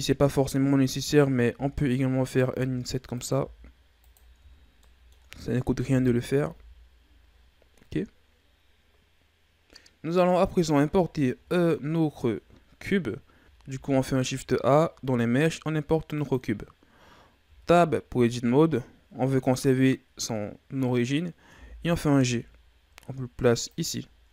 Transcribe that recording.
C'est pas forcément nécessaire, mais on peut également faire un inset comme ça. Ça ne coûte rien de le faire. Ok. Nous allons à présent importer notre cube. Du coup, on fait un Shift A dans les mèches, on importe notre cube. Tab pour Edit Mode, on veut conserver son origine et on fait un G. On le place ici.